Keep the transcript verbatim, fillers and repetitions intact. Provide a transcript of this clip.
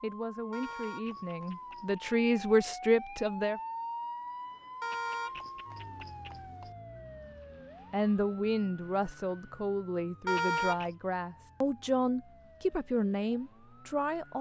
It was a wintry evening. The trees were stripped of their and the wind rustled coldly through the dry grass. Oh, John, keep up your name. Try